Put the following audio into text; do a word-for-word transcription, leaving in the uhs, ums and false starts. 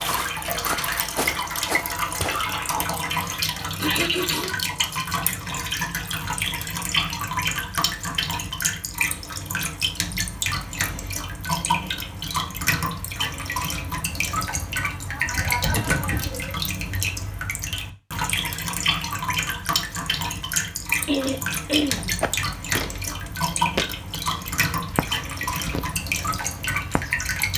(no speech)